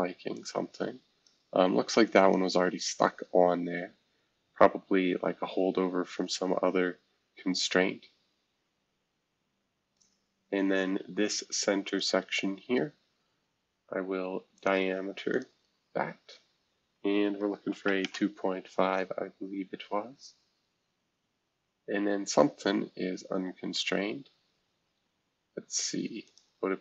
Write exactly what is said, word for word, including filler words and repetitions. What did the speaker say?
liking something. Um, looks like that one was already stuck on there. Probably like a holdover from some other constraint. And then this center section here, I will diameter that. And we're looking for a two point five, I believe it was. And then something is unconstrained. Let's see.